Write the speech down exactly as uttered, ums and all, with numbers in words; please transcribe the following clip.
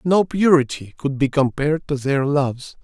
No purity could be compared to their loves.